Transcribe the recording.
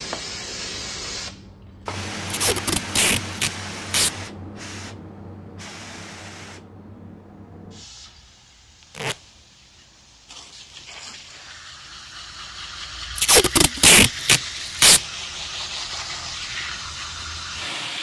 (no speech)